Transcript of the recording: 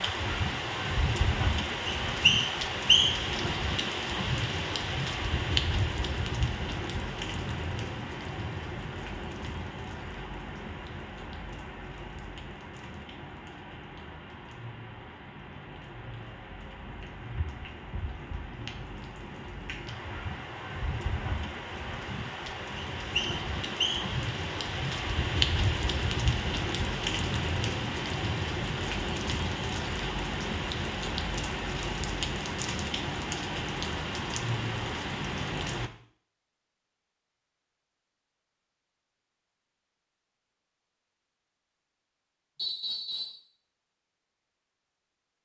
(no speech)